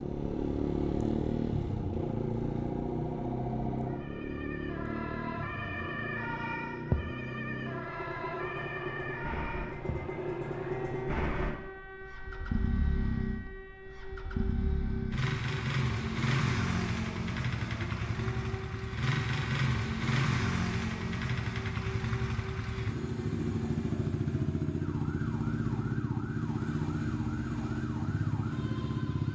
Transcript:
(no speech)